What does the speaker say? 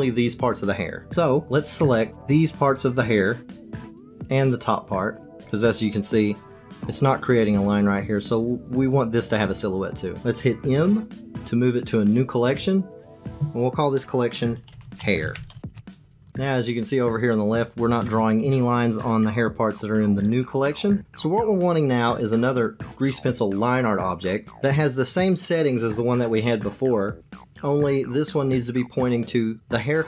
these parts of the hair. So let's select these parts of the hair and the top part, because as you can see, it's not creating a line right here, so we want this to have a silhouette too. Let's hit M to move it to a new collection, and we'll call this collection Hair. Now as you can see over here on the left, we're not drawing any lines on the hair parts that are in the new collection. So what we're wanting now is another grease pencil line art object that has the same settings as the one that we had before, only this one needs to be pointing to the hair